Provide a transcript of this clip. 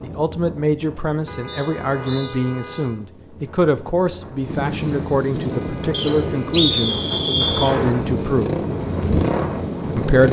the ultimate major premise in every argument being assumed. It could, of course, be fashioned according to the particular conclusion it was called in to prove. Compare